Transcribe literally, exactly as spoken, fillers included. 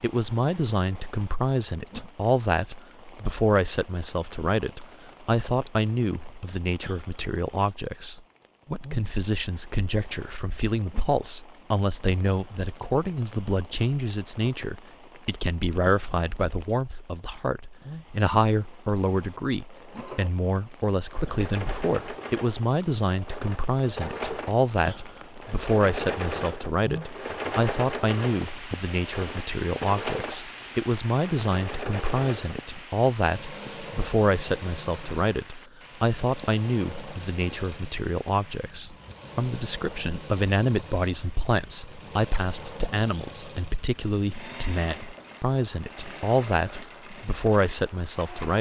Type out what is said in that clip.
It was my design to comprise in it all that, before I set myself to write it, I thought I knew of the nature of material objects. What can physicians conjecture from feeling the pulse, unless they know that according as the blood changes its nature, it can be rarefied by the warmth of the heart in a higher or lower degree, and more or less quickly than before? It was my design to comprise in it all that, before I set myself to write it, I thought I knew of the nature of material objects. It was my design to comprise in it all that, before I set myself to write it, I thought I knew of the nature of material objects. From the description of inanimate bodies and plants, I passed to animals, and particularly to man. Comprise in it all that, before I set myself to write it,